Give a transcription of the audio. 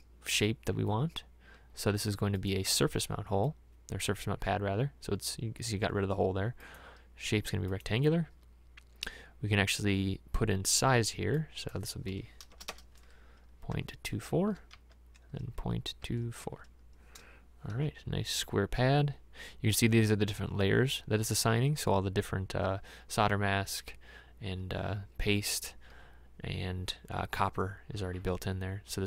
shape that we want. So this is going to be a surface mount hole, or surface mount pad rather. So it's, you can see, you got rid of the hole there. Shape's going to be rectangular. We can actually put in size here. So this will be 0.24 and 0.24. All right, nice square pad. You can see these are the different layers that it's assigning. So all the different solder mask and paste and copper is already built in there. So